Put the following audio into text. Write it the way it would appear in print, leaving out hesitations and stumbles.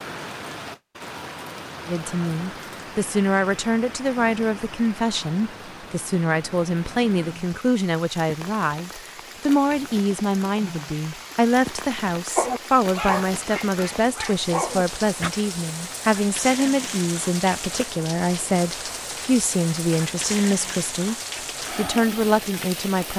To me, the sooner I returned it to the writer of the confession, the sooner I told him plainly the conclusion at which I had arrived, the more at ease my mind would be. I left the house, followed by my stepmother's best wishes for a pleasant evening. Having set him at ease in that particular, I said, "You seem to be interested in Miss Christie." He turned reluctantly to my